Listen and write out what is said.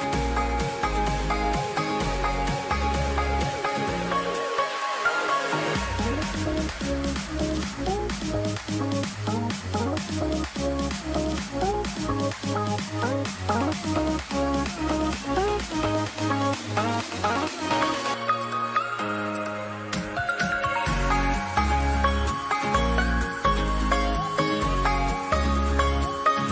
(no speech)